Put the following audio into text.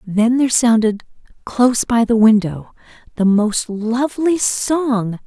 Then there sounded, close by the window, the most lovely song